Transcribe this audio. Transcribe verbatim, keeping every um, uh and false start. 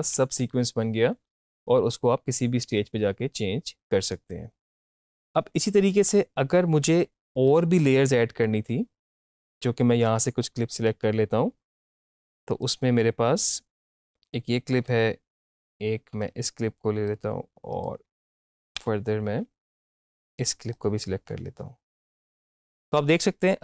सब सीक्वेंस बन गया और उसको आप किसी भी स्टेज पे जाके चेंज कर सकते हैं। अब इसी तरीके से अगर मुझे और भी लेयर्स ऐड करनी थी, जो कि मैं यहाँ से कुछ क्लिप सिलेक्ट कर लेता हूँ, तो उसमें मेरे पास एक ये क्लिप है, एक मैं इस क्लिप को ले लेता हूँ और फर्दर मैं इस क्लिप को भी सिलेक्ट कर लेता हूँ। तो आप देख सकते हैं